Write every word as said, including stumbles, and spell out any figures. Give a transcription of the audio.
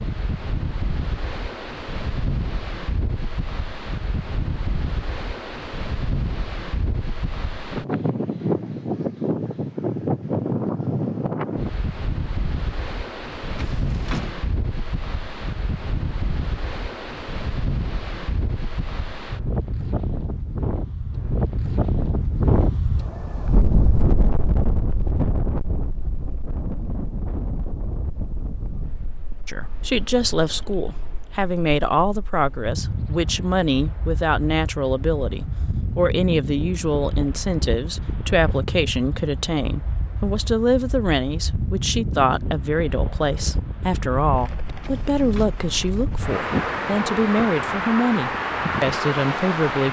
She had just left school, having made all the progress which money without natural ability, or any of the usual incentives to application, could attain, and was to live at the Rennies', which she thought a very dull place. After all, what better luck could she look for than to be married for her money? Rested unfavourably